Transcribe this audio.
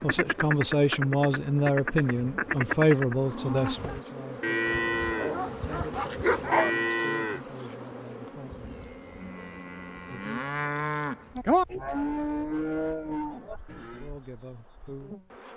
for such conversation was, in their opinion, unfavourable to their spirituality. They intended for it to reach the conclusion of their deportment. Come on! Lawgiver who